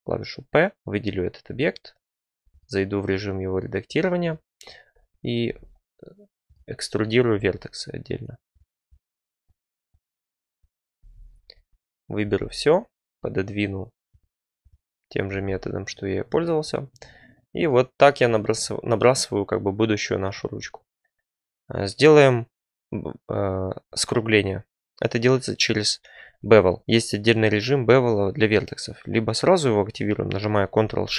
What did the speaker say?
клавишу P, выделю этот объект, зайду в режим его редактирования и экструдирую вертексы отдельно. Выберу все, пододвину тем же методом, что я пользовался. И вот так я набрасываю как бы будущую нашу ручку. Сделаем скругление. Это делается через Bevel. Есть отдельный режим Bevel для вертексов. Либо сразу его активируем, нажимая Ctrl-Shift.